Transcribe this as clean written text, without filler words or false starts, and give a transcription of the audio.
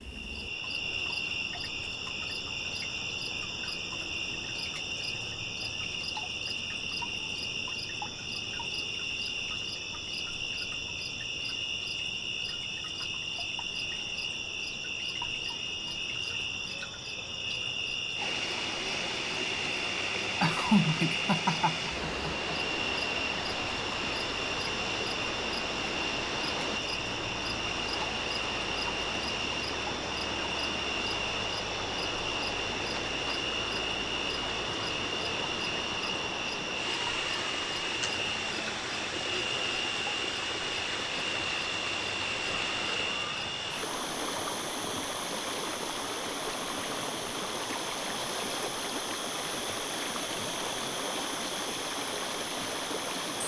Oh my god.